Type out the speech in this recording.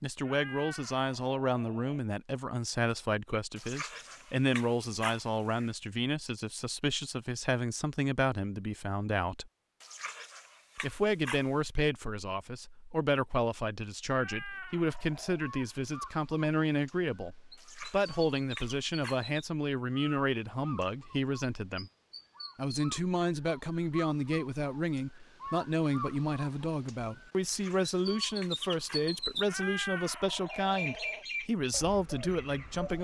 Mr. Wegg rolls his eyes all around the room in that ever-unsatisfied quest of his, and then rolls his eyes all around Mr. Venus as if suspicious of his having something about him to be found out. If Wegg had been worse paid for his office, or better qualified to discharge it, he would have considered these visits complimentary and agreeable. But holding the position of a handsomely remunerated humbug, he resented them. I was in 2 minds about coming beyond the gate without ringing, not knowing but you might have a dog about. We see resolution in the first stage, but resolution of a special kind. He resolved to do it like jumping